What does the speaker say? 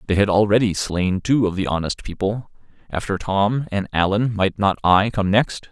They had already slain 2 of the honest people. After Tom and Alan, might not I come next?